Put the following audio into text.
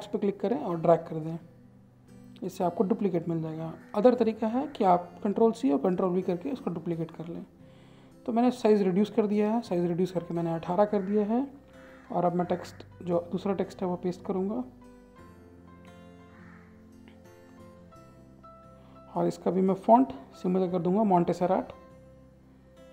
इस पर क्लिक करें और ड्रैग कर दें, इससे आपको डुप्लीकेट मिल जाएगा। अदर तरीका है कि आप Ctrl+C और Ctrl+V करके उसको डुप्लीकेट कर लें। तो मैंने साइज़ रिड्यूस कर दिया है, साइज़ रिड्यूस करके मैंने 18 कर दिया है। और अब मैं टेक्स्ट, जो दूसरा टेक्स्ट है वो पेस्ट करूँगा और इसका भी मैं फ़ॉन्ट सिमिलर कर दूँगा मोंटेसेराट।